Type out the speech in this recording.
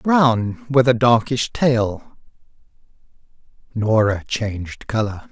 brown with a darkish tail. Nora changed colour.